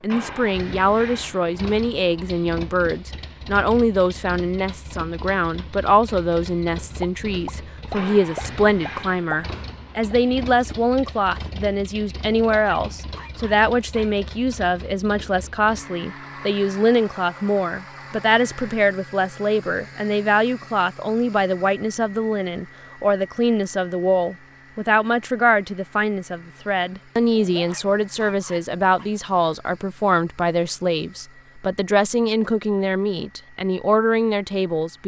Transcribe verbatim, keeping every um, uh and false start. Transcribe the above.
In the spring, Yowler destroys many eggs and young birds, not only those found in nests on the ground, but also those in nests in trees, for he is a splendid climber. As they need less woolen cloth than is used anywhere else, so that which they make use of is much less costly, they use linen cloth more, but that is prepared with less labor, and they value cloth only by the whiteness of the linen, or the cleanness of the wool, without much regard to the fineness of the thread. Uneasy and sordid services about these halls are performed by their slaves, but the dressing and cooking their meat, and the ordering their tables,